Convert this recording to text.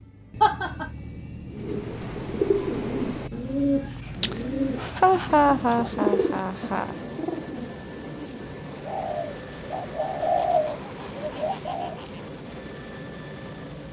Ha ha ha ha ha ha.